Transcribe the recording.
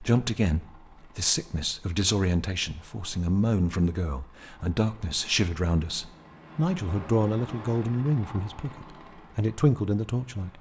jumped again, the sickness of disorientation forcing a moan from the girl, and darkness shivered round us. Nigel had drawn a little golden ring from his pocket, and it twinkled in the torchlight.